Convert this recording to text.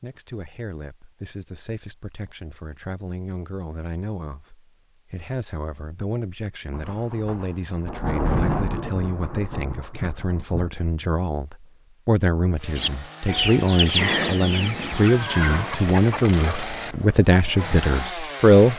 Next to a hair lip, this is the safest protection for a traveling young girl that I know of. It has, however, the one objection that all the old ladies on the train are likely to tell you what they think of Catherine Fullerton Gerald, or their rheumatism. Take 3 oranges, a lemon, 3 of gin to 1 of vermouth, with a dash of bitters. Frill,